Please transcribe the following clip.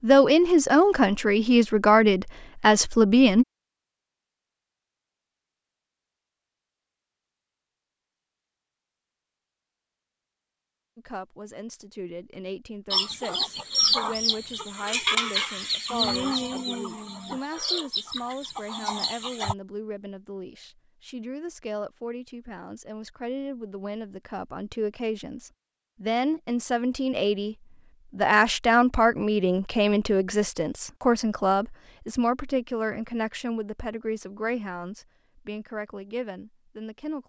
though in his own country he is regarded as plebeian. The Cup was instituted in 1836 to win which is the highest ambition of followers of the league. Pumaski was the smallest greyhound that ever won the blue ribbon of the leash. She drew the scale at 42 pounds and was credited with the win of the Cup on 2 occasions. Then, in 1780, the Ashdown Park Meeting came into existence. Coursing Club is more particular in connection with the pedigrees of greyhounds being correctly given than the Kennel Club.